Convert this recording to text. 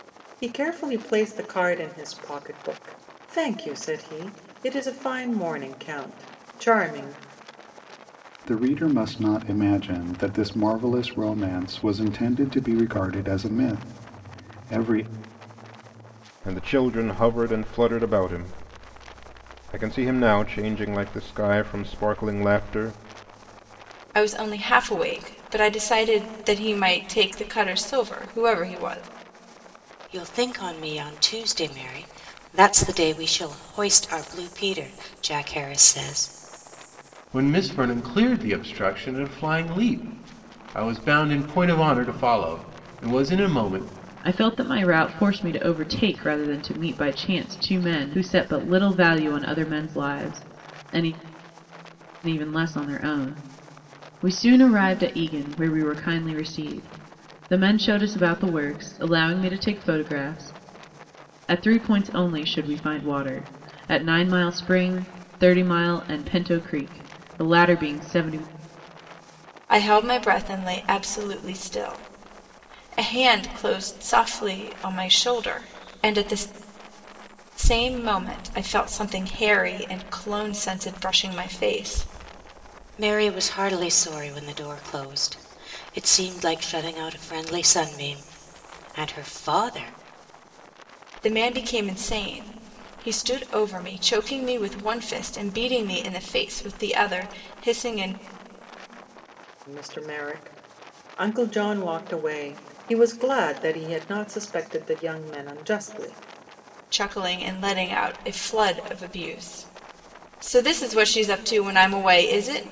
He carefully placed the card in his pocketbook. "Thank you," said he. "It is a fine morning, Count. Charming." The reader must not imagine that this marvelous romance was intended to be regarded as a myth. And the children hovered and fluttered about him. I can see him now changing like the sky from sparkling laughter. I was only half awake, but I decided that he might take the cutter's silver, whoever he was. "You'll think on me on Tuesday, Mary. That's the day we shall hoist our Blue Peter," Jack Harris says. When Miss Vernon cleared the obstruction at a flying leap, I was bound in point of honor to follow, and was in a moment. I felt that my route forced me to overtake rather than to meet by chance two men who set but little value on other men's lives, and even less on their own. We soon arrived at Egan, where we were kindly received. The men showed us about the works, allowing me to take photographs. At 3 points only should we find water, at 9 Mile Spring, 30 Mile, and Pinto Creek, the latter being 70. I held my breath and lay absolutely still. A hand closed softly on my shoulder, and at the same moment I felt something hairy and cologne-scented brushing my face. Mary was heartily sorry when the door closed. It seemed like shutting out a friendly sunbeam. And her father. The man became insane. He stood over me, choking me with one fist and beating me in the face with the other, hissing and... Mr. Merrick. Uncle John walked away. He was glad that he had not suspected the young men unjustly, chuckling and letting out a flood of abuse. "So this is what she's up to when I'm away, is it?"